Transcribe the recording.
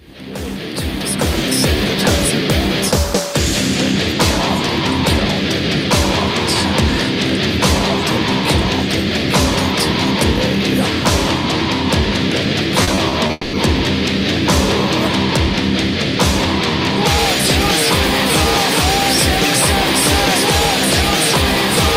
(no speech)